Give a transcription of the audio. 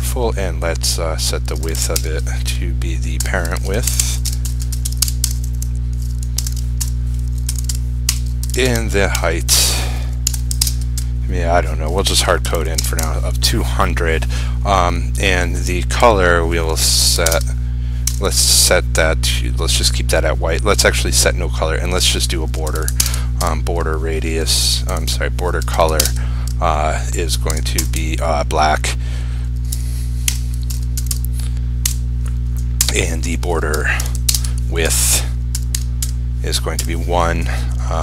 full, and let's set the width of it to be the parent width. And the height, yeah, I don't know, we'll just hard code in for now of 200. And the color we will set, let's set that to, let's just keep that at white. Let's actually set no color, and let's just do a border. Border radius, border color is going to be black, and the border width is going to be 1.